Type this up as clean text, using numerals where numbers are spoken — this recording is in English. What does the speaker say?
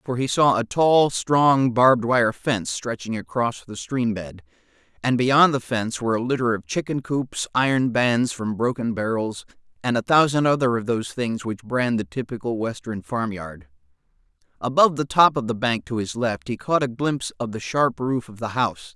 for he saw a tall, strong, barbed wire fence stretching across the stream bed, and beyond the fence were a litter of chicken coops, iron bands from broken barrels, and 1,000 other of those things which brand the typical Western farmyard. Above the top of the bank to his left, he caught a glimpse of the sharp roof of the house,